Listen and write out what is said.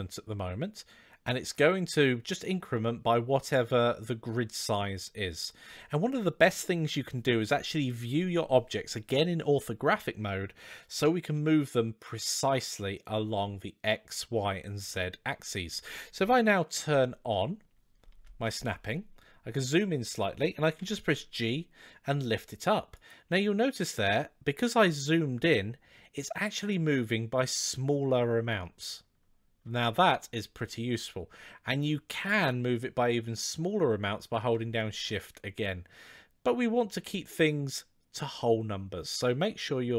at the moment, and it's going to just increment by whatever the grid size is. And one of the best things you can do is actually view your objects again in orthographic mode, so we can move them precisely along the X, Y and Z axes. So if I now turn on my snapping, I can zoom in slightly and I can just press G and lift it up. Now you'll notice there, because I zoomed in, it's actually moving by smaller amounts. Now that is pretty useful, and you can move it by even smaller amounts by holding down Shift again. But we want to keep things to whole numbers, so make sure you're